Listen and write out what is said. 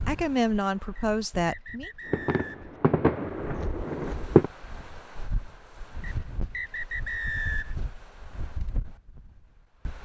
Agamemnon proposed that